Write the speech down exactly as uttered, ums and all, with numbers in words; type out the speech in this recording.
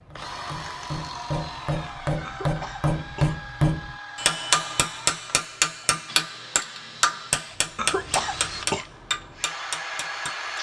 (no speech)